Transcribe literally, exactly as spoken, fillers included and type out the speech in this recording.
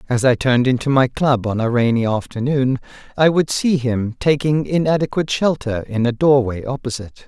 As I turned into my club on a rainy afternoon, I would see him taking inadequate shelter in a doorway opposite.